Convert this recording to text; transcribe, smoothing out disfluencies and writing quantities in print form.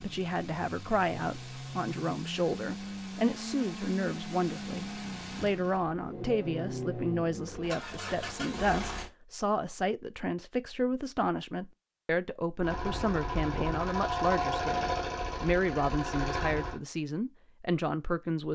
but she had to have her cry out on Jerome's shoulder, and it soothed her nerves wonderfully. Later on, Octavia, slipping noiselessly up the steps in the dusk, saw a sight that transfixed her with astonishment. Prepared to open up her summer campaign on a much larger scale. Mary Robinson was hired for the season, and John Perkins was